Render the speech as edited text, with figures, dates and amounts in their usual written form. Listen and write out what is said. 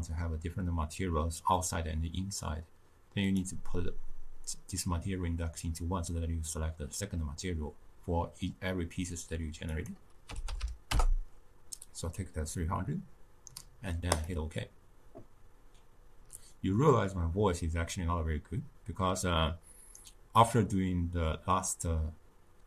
to have a different materials outside and inside. Then you need to put this material index into 1 so that you select the second material for every pieces that you generated. So take that 300 and then hit OK. You realize my voice is actually not very good because after doing the last